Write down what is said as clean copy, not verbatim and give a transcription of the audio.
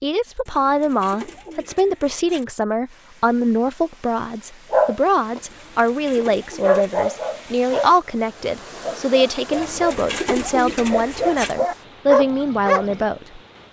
Edith Papa and Ma had spent the preceding summer on the Norfolk Broads. The Broads are really lakes or rivers, nearly all connected, so they had taken a sailboat and sailed from one to another, living meanwhile on their boat.